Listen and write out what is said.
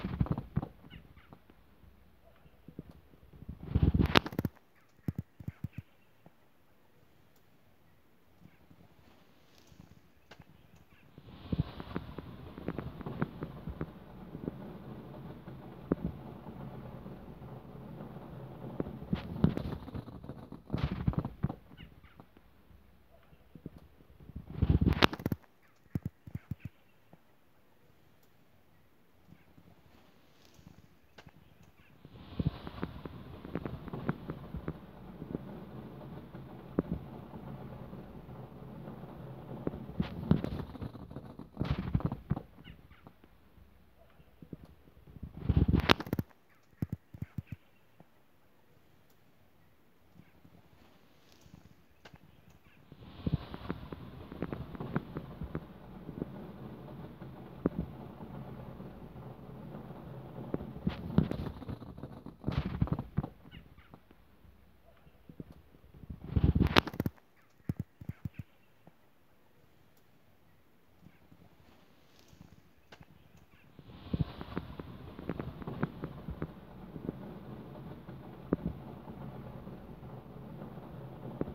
(no speech)